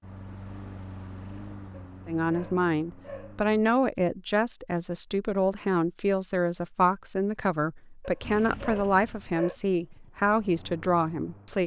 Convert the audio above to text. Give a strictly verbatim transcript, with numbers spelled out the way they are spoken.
on his mind, but I know it just as a stupid old hound feels there is a fox in the cover, but cannot for the life of him see how he's to draw him. Sleep.